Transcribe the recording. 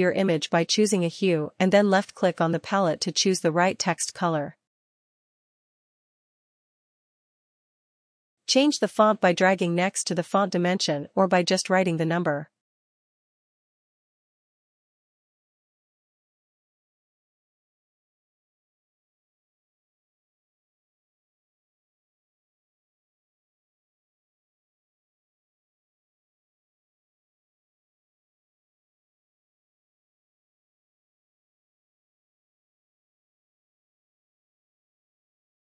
your image by choosing a hue and then left-click on the palette to choose the right text color. Change the font by dragging next to the font dimension or by just writing the number.